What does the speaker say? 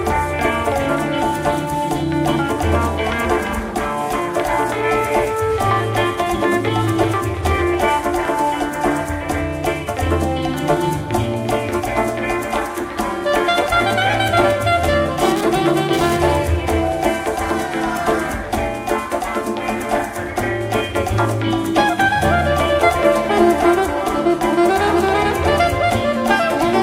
(no speech)